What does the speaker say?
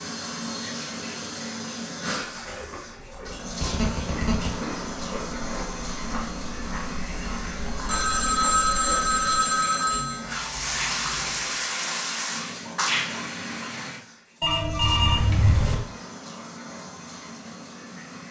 (no speech)